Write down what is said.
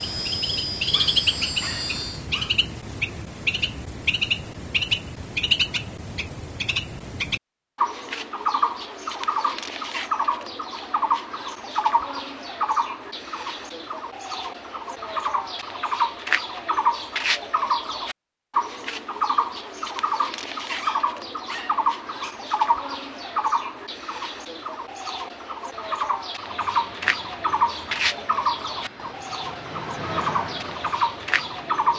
(no speech)